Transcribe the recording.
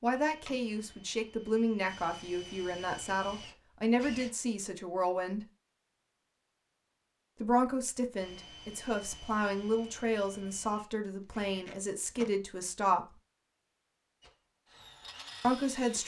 Why that cayuse would shake the blooming neck off you if you were in that saddle. I never did see such a whirlwind. The bronco stiffened, its hoofs plowing little trails in the soft dirt of the plain as it skidded to a stop. Bronco's head